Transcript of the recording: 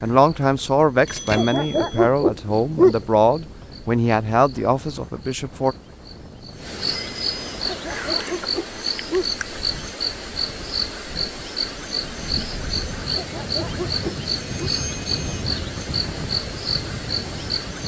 and long-time sore vexed by many a peril at home and abroad, when he had held the office of a bishop for